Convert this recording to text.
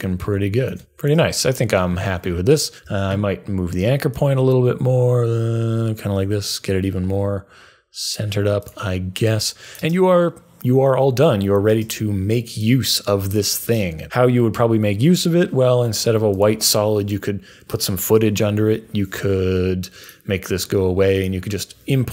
looking pretty good. Pretty nice. I think I'm happy with this. I might move the anchor point a little bit more, kind of like this, get it even more centered up, I guess. And you are all done. You are ready to make use of this thing. How you would probably make use of it? Well, instead of a white solid, you could put some footage under it. You could make this go away and you could just import